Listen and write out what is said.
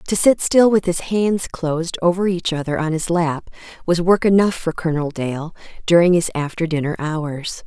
To sit still with his hands closed over each other on his lap was work enough for Colonel Dale during his after-dinner hours.